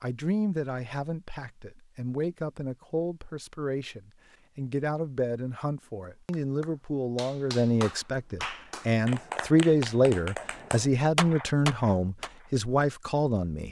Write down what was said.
I dream that I haven't packed it and wake up in a cold perspiration and get out of bed and hunt for it. In Liverpool longer than he expected, and 3 days later, as he hadn't returned home, his wife called on me.